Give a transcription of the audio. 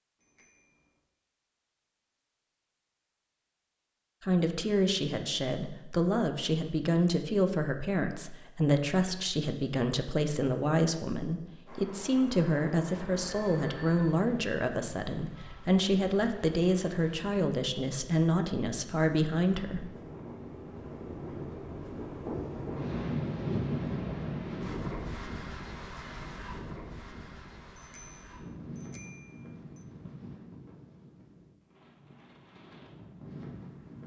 Kind of tears she had shed, the love she had begun to feel for her parents, and the trust she had begun to place in the wise woman, it seemed to her as if her soul had grown larger of a sudden, and she had left the days of her childishness and naughtiness far behind her.